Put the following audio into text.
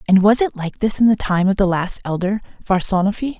And was it like this in the time of the last elder, Varsonofy?